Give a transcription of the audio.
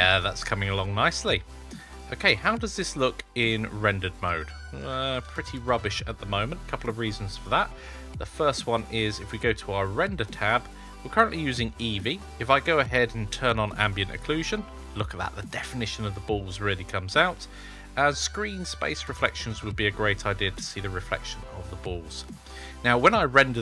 That's coming along nicely. Okay, how does this look in rendered mode? Pretty rubbish at the moment. A couple of reasons for that. The first one is if we go to our render tab, we're currently using Eevee. If I go ahead and turn on ambient occlusion, look at that, the definition of the balls really comes out. As screen space reflections would be a great idea to see the reflection of the balls. Now when I render